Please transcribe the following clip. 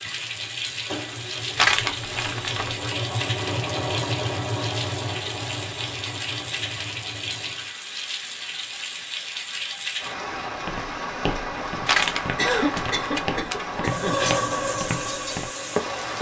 (no speech)